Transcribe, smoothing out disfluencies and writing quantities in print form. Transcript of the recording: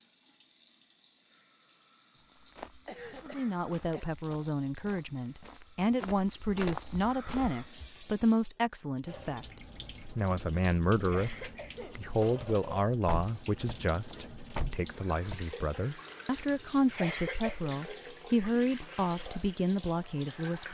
Not without Pepperell's own encouragement, and at once produced not a panic, but the most excellent effect. Now if a man murdereth, behold, will our law, which is just, take the life of his brother? After a conference with Pepperell, he hurried off to begin the blockade of Louisbourg.